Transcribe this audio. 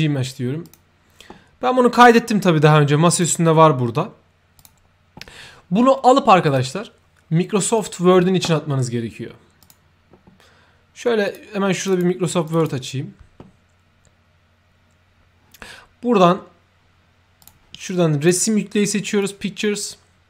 Gmash diyorum. Ben bunu kaydettim tabii daha önce. Masa üstünde var burada. Bunu alıp arkadaşlar Microsoft Word'ün içine atmanız gerekiyor. Şöyle hemen şurada bir Microsoft Word açayım. Buradan şuradan resim yükleyi seçiyoruz. Pictures.